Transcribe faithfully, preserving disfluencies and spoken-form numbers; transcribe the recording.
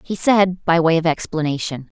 he said, by way of explanation.